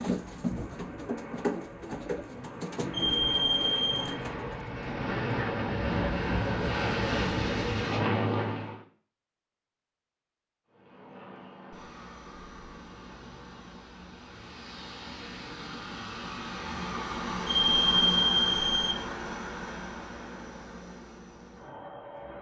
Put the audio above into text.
(no speech)